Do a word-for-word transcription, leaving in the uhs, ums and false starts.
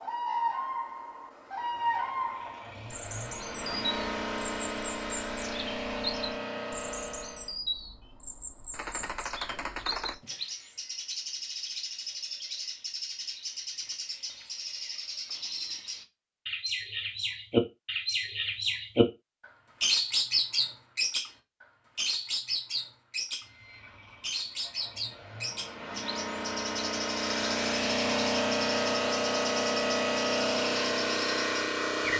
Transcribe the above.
(no speech)